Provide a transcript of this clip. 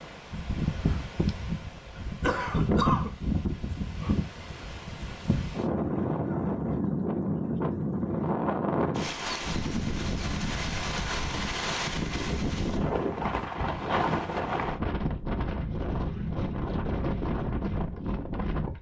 (no speech)